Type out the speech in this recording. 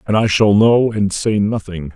and I shall know and say nothing.